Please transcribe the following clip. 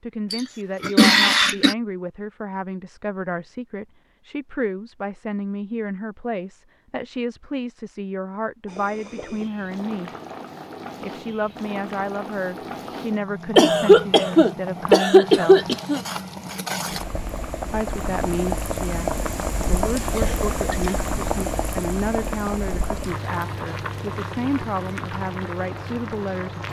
To convince you that you ought not to be angry with her for having discovered our secret, she proves, by sending me here in her place, that she is pleased to see your heart divided between her and me. If she loved me as I love her, she never could have sent you there instead of coming herself. Besides what that means, she asked. The words were spoken at next Christmas and another calendar the Christmas after, with the same problem of having to write suitable letters